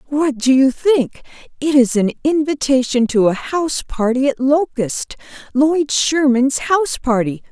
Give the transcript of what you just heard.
What do you think? It is an invitation to a house party at Locust, Lloyd Sherman's house party.